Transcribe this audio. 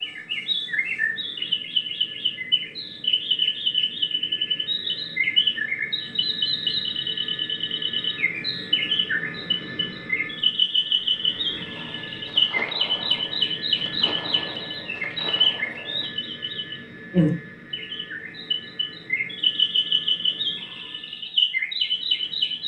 (no speech)